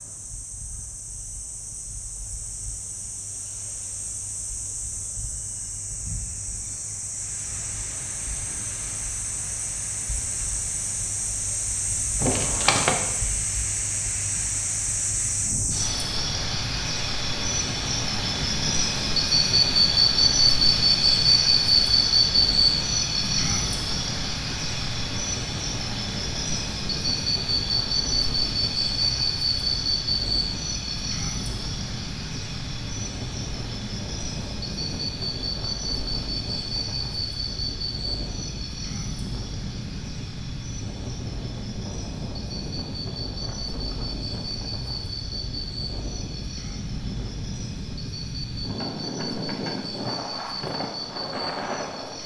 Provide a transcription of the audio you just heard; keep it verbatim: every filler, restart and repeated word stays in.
(no speech)